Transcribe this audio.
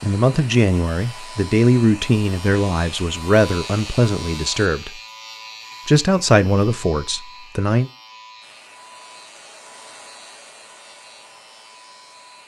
In the month of January, the daily routine of their lives was rather unpleasantly disturbed. Just outside one of the forts, the 9th